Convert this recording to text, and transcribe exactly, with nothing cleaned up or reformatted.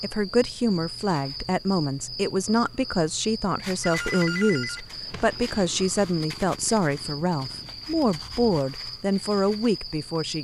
If her good humor flagged at moments, it was not because she thought herself ill-used, but because she suddenly felt sorry for Ralph, more bored than for a week before she